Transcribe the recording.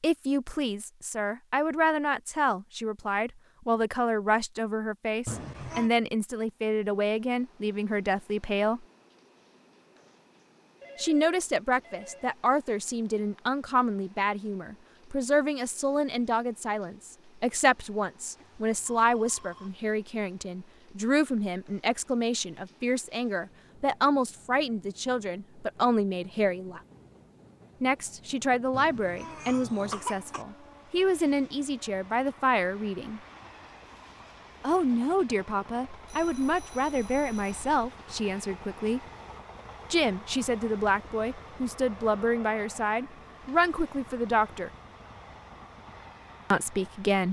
"If you please, sir, I would rather not tell," she replied, while the color rushed over her face, and then instantly faded away again, leaving her deathly pale. She noticed at breakfast that Arthur seemed in an uncommonly bad humor, preserving a sullen and dogged silence, except once, when a sly whisper from Harry Carrington drew from him an exclamation of fierce anger that almost frightened the children, but only made Harry laugh. Next, she tried the library, and was more successful. He was in an easy chair by the fire, reading. "Oh no, dear Papa, I would much rather bear it myself," she answered quickly. "Jim," she said to the black boy, who stood blubbering by her side, "run quickly for the doctor." Not speak again.